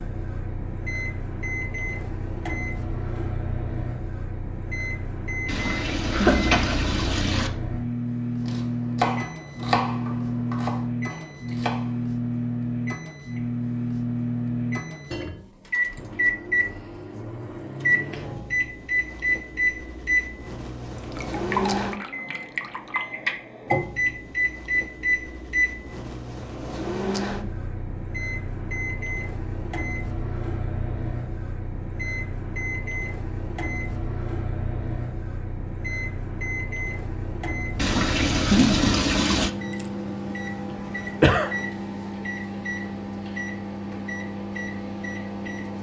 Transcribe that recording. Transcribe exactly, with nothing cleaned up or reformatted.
(no speech)